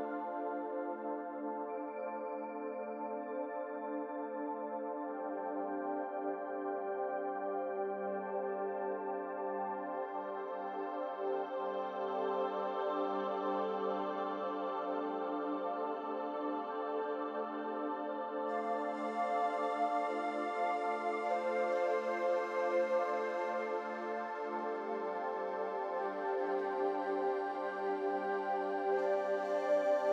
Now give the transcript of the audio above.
(no speech)